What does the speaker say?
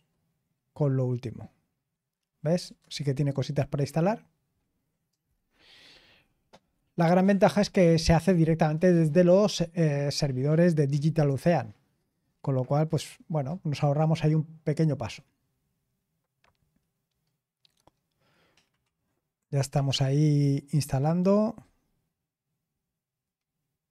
con lo último. ¿Ves? Sí que tiene cositas para instalar. La gran ventaja es que se hace directamente desde los servidores de DigitalOcean. Con lo cual, pues bueno, nos ahorramos ahí un pequeño paso. Ya estamos ahí instalando.